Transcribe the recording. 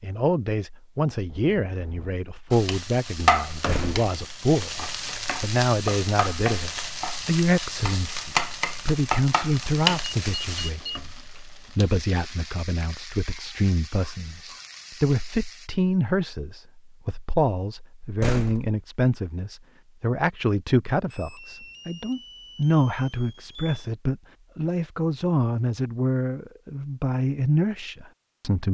In old days, once a year at any rate, a fool would recognize that he was a fool. But nowadays, not a bit of it. Your Excellency, Privy Councillor Tarasevich is waiting, Lebeziatnikov announced with extreme fussiness. There were 15 hearses, with palls varying in expensiveness. There were actually 2 catafalques. I don't know how to express it, but life goes on, as it were, by inertia. Listen to